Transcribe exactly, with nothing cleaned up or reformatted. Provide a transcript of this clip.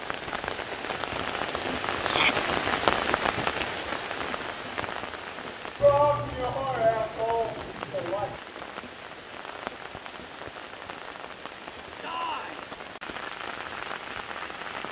Shit. Wrong in your heart, asshole. So what?